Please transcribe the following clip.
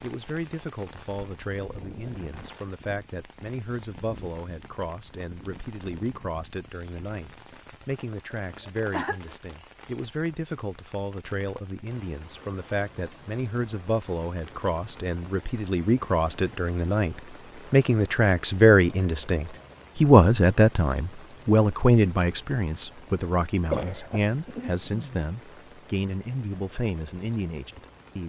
It was very difficult to follow the trail of the Indians from the fact that many herds of buffalo had crossed and repeatedly recrossed it during the night, making the tracks very indistinct. It was very difficult to follow the trail of the Indians from the fact that many herds of buffalo had crossed and repeatedly recrossed it during the night, making the tracks very indistinct. He was, at that time, well acquainted by experience with the Rocky Mountains and has since then gained an enviable fame as an Indian agent.